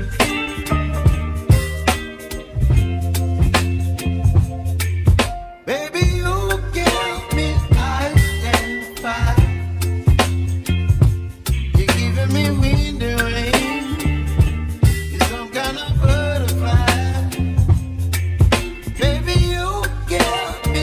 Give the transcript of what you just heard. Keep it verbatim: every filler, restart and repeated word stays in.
(no speech)